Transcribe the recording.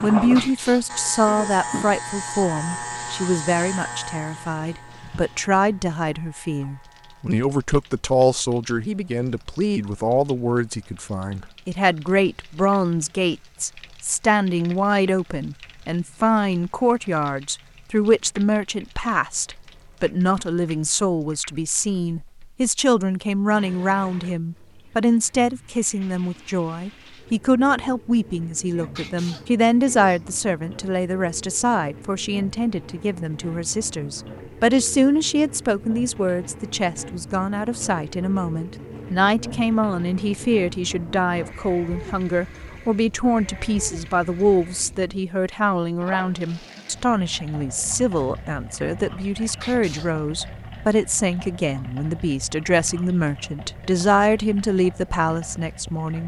When Beauty first saw that frightful form, she was very much terrified, but tried to hide her fear. When he overtook the tall soldier, he began to plead with all the words he could find. It had great bronze gates, standing wide open, and fine courtyards through which the merchant passed, but not a living soul was to be seen. His children came running round him, but instead of kissing them with joy, he could not help weeping as he looked at them. She then desired the servant to lay the rest aside, for she intended to give them to her sisters. But as soon as she had spoken these words, the chest was gone out of sight in a moment. Night came on, and he feared he should die of cold and hunger, or be torn to pieces by the wolves that he heard howling around him. Astonishingly civil answer that Beauty's courage rose, but it sank again when the beast, addressing the merchant, desired him to leave the palace next morning